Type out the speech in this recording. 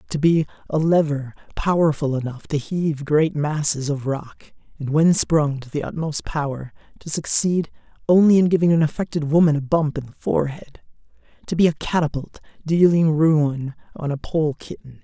to be a lever powerful enough to heave great masses of rock, and when sprung to the utmost power, to succeed only in giving an affected woman a bump in the forehead, to be a catapult dealing ruin on a pole kitten,